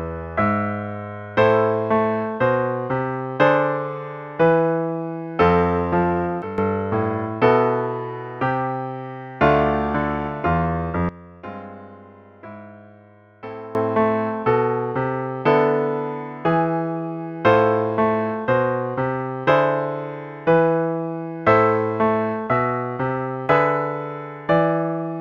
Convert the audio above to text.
(no speech)